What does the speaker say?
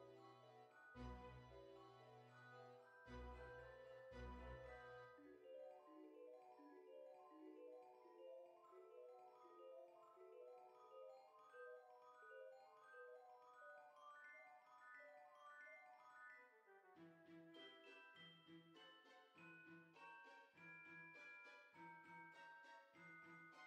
(no speech)